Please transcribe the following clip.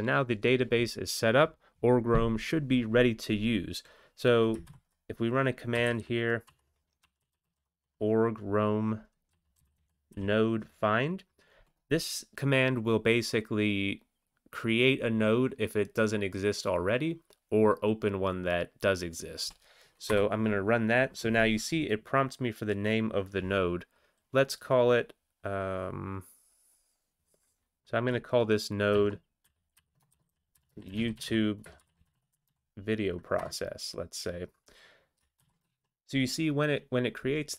Now the database is set up, org-roam should be ready to use. So if we run a command here, org-roam node find, this command will basically create a node if it doesn't exist already, or open one that does exist. So I'm going to run that. So now you see it prompts me for the name of the node. Let's call it, so I'm going to call this node YouTube video process, let's say. So you see when it creates